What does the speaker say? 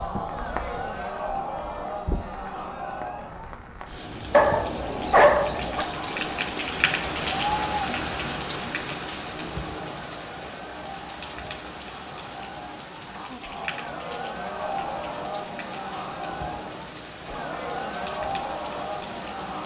(no speech)